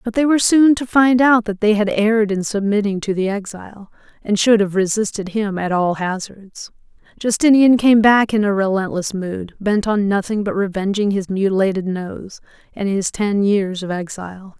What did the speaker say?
But they were soon to find out that they had erred in submitting to the exile, and should have resisted him at all hazards. Justinian came back in a relentless mood, bent on nothing but revenging his mutilated nose and his 10 years of exile.